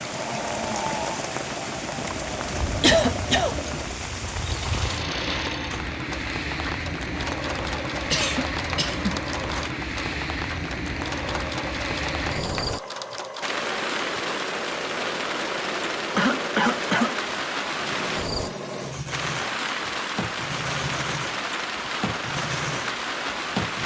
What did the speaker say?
(no speech)